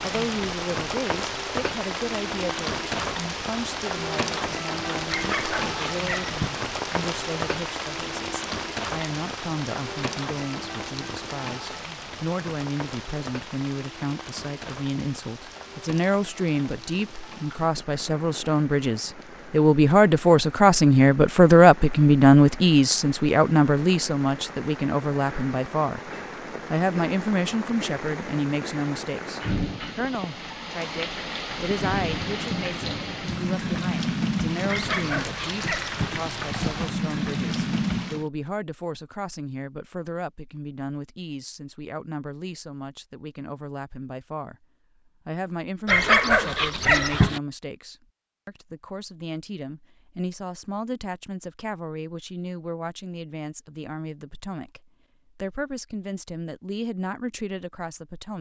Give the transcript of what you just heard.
Although he was a little dazed, Dick had a good idea of direction, and he plunged through the mud which was now growing deep toward the little ravine in which they had hitched their horses. "I am not come to offer the condolence which you despise, nor do I mean to be present when you would account the sight of me an insult. It's a narrow stream, but deep, and crossed by several stone bridges. It will be hard to force a crossing here, but further up it can be done with ease, since we outnumber Lee so much that we can overlap him by far. I have my information from Shepard, and he makes no mistakes." "Colonel," cried Dick, "it is I, Richard Mason, whom you left behind. It's a narrow stream, but deep, and crossed by several stone bridges. It will be hard to force a crossing here, but further up it can be done with ease, since we outnumber Lee so much that we can overlap him by far. I have my information from Shepard, and he makes no mistakes." He marked the course of the Antietam, and he saw small detachments of cavalry which he knew were watching the advance of the Army of the Potomac. Their purpose convinced him that Lee had not retreated across the Potomac,